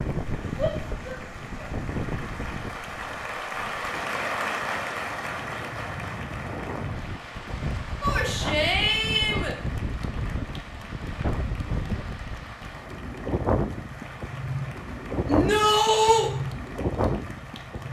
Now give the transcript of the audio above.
For shame! No!